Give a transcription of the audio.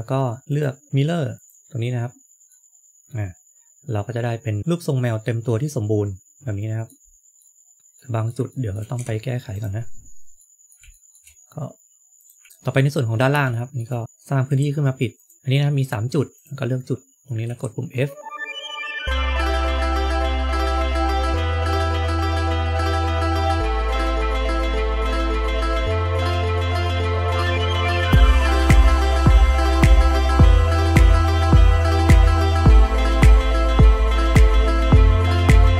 แล้วก็เลือก Mirror ตรงนี้นะครับเราก็จะได้เป็นรูปทรงแมวเต็มตัวที่สมบูรณ์แบบนี้นะครับบางจุดเดี๋ยวต้องไปแก้ไขก่อนนะก็ต่อไปในส่วนของด้านล่างนะครับนี่ก็สร้างพื้นที่ขึ้นมาปิดอันนี้นะมี3จุดก็เลือกจุดตรงนี้แล้วกดปุ่ม F